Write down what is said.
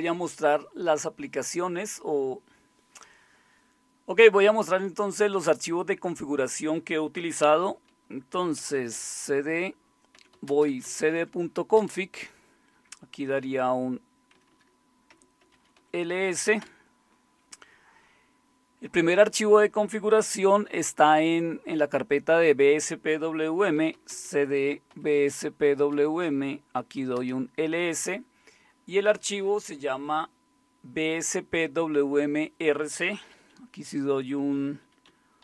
Voy a mostrar las aplicaciones voy a mostrar entonces los archivos de configuración que he utilizado. Entonces voy cd.config, aquí daría un ls. El primer archivo de configuración está en la carpeta de bspwm, cd bspwm, aquí doy un ls y el archivo se llama bspwmrc, aquí sí doy un